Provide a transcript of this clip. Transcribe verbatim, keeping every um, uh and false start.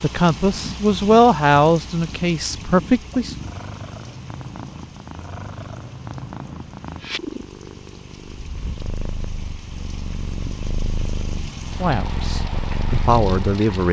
The compass was well housed in a case perfectly lamps. The power delivery